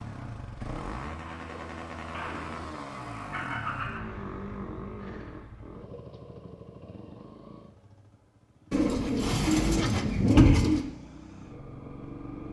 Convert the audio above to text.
(no speech)